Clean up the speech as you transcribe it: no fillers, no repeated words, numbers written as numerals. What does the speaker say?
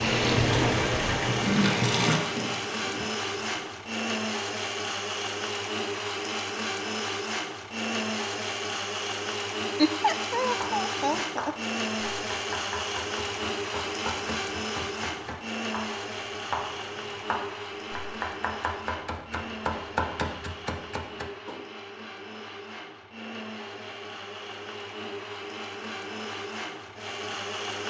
(no speech)